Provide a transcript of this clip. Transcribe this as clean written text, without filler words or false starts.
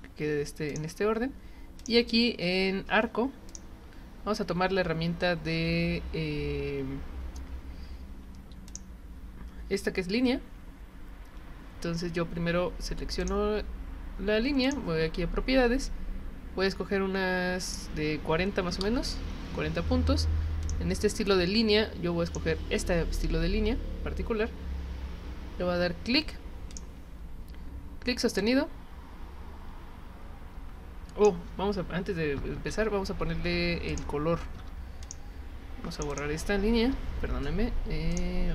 que quede en este orden. Y aquí en arco vamos a tomar la herramienta de esta que es línea. Entonces yo primero selecciono la línea, voy aquí a propiedades, voy a escoger unas de 40 más o menos, 40 puntos. En este estilo de línea yo voy a escoger este estilo de línea particular. Le voy a dar clic sostenido. Antes de empezar vamos a ponerle el color. Vamos a borrar esta línea, perdónenme.